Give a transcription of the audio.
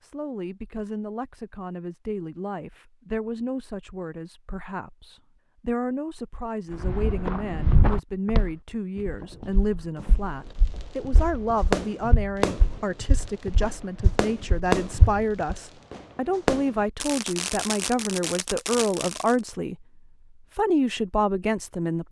Slowly, because in the lexicon of his daily life there was no such word as perhaps. There are no surprises awaiting a man who has been married 2 years and lives in a flat. It was our love of the unerring, artistic adjustment of nature that inspired us. I don't believe I told you that my governor was the Earl of Ardsley. Funny you should bob against them in the